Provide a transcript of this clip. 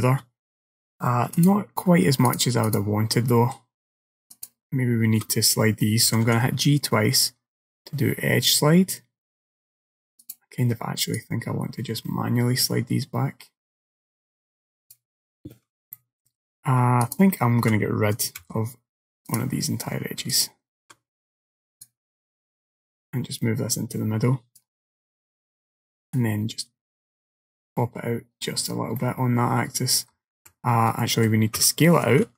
Not quite as much as I would have wanted though. Maybe we need to slide these, so I'm going to hit G twice to do edge slide. I kind of actually think I want to just manually slide these back. I think I'm going to get rid of one of these entire edges and just move this into the middle, and then just pop it out just a little bit on that axis. Actually, we need to scale it out,